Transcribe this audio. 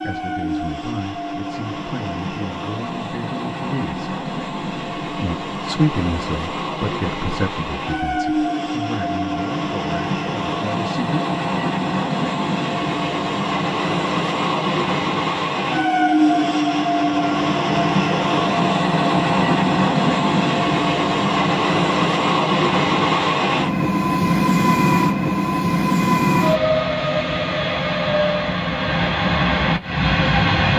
As the days went by, it seemed plain that he was growing unfavorable to Louise. Not sweepingly so, but yet perceptible, he fancied.